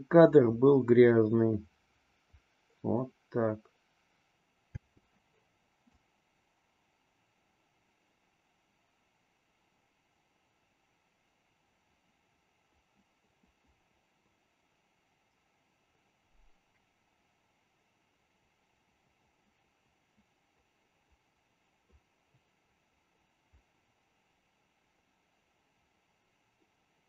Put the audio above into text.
кадр был грязный. Вот так.